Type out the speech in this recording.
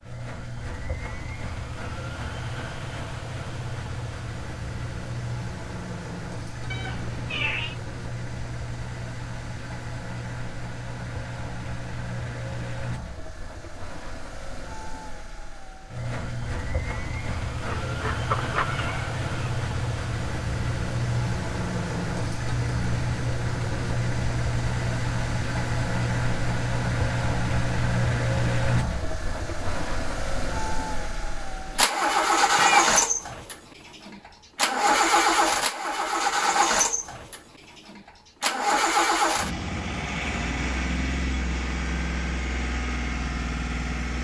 (no speech)